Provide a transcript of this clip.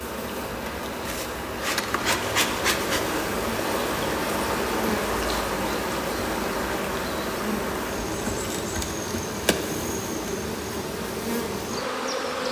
(no speech)